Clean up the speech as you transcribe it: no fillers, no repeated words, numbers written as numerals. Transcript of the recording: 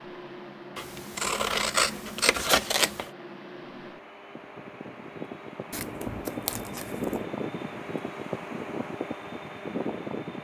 (no speech)